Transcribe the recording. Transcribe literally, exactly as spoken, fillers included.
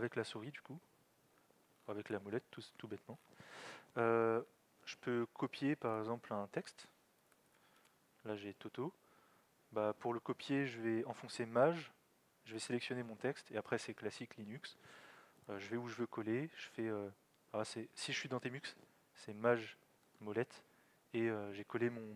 avec la souris du coup, avec la molette tout, tout bêtement. Euh, je peux copier par exemple un texte. Là j'ai Toto. Bah, pour le copier, je vais enfoncer Maj, je vais sélectionner mon texte, et après c'est classique Linux. Euh, je vais où je veux coller, je fais... Euh, ah, si je suis dans Tmux, c'est Maj molette, et euh, j'ai collé mon